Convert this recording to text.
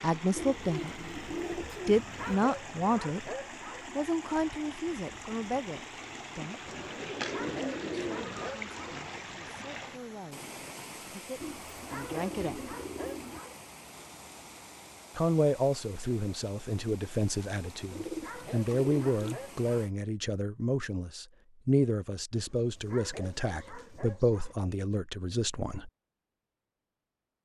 Agnes looked at it, did not want it, was inclined to refuse it from a beggar, but her right, took it and drank it up. Conway also threw himself into a defensive attitude, and there we were, glaring at each other, motionless, neither of us disposed to risk an attack, but both on the alert to resist one.